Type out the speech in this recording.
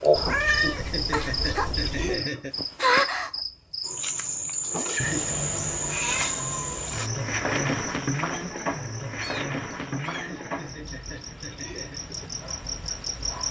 (no speech)